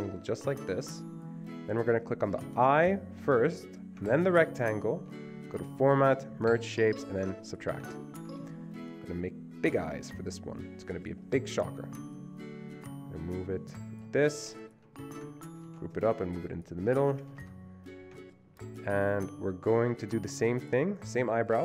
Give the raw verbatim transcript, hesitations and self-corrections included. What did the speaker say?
just like this. Then we're going to click on the eye first, and then the rectangle. Go to Format, Merge Shapes, and then Subtract. I'm going to make big eyes for this one. It's going to be a big shocker. I'm going to move it like this. Group it up and move it into the middle. And we're going to do the same thing, same eyebrow.